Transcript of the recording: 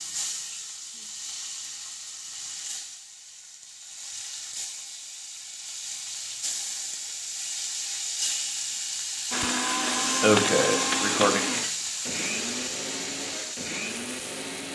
Okay, recording.